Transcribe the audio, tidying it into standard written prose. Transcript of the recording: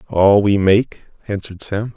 All we make, answered Sam.